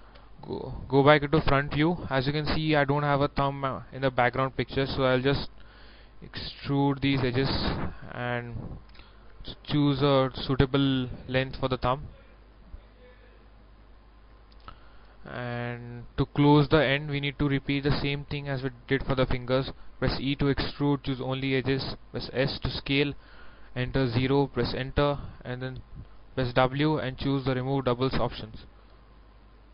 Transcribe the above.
go back into front view. As you can see, I don't have a thumb in the background picture, so I'll just extrude these edges and choose a suitable length for the thumb. And to close the end, we need to repeat the same thing as we did for the fingers. Press E to extrude, choose only edges, press S to scale, enter 0, press enter, and then press W and choose the remove doubles options.